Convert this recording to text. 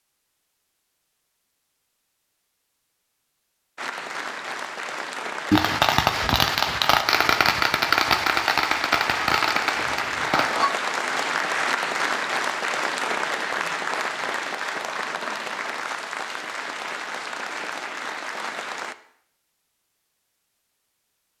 (no speech)